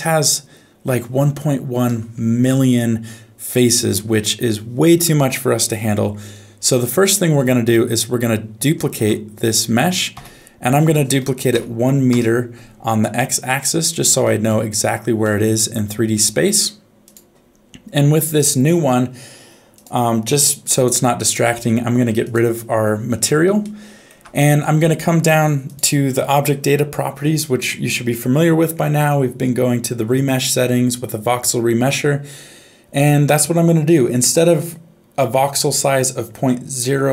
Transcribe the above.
has like 1.1 million faces, which is way too much for us to handle. So the first thing we're going to do is we're going to duplicate this mesh, and I'm going to duplicate it 1 meter on the x-axis just so I know exactly where it is in 3D space. And with this new one, just so it's not distracting, I'm going to get rid of our material. And I'm going to come down to the object data properties, which you should be familiar with by now. We've been going to the remesh settings with a voxel remesher. And that's what I'm going to do. Instead of a voxel size of 0.0